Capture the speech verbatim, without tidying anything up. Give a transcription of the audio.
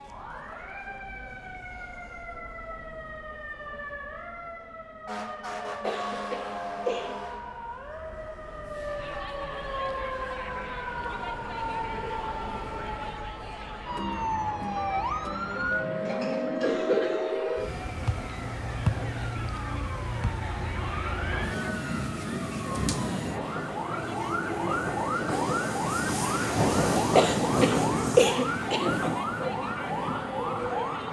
(no speech)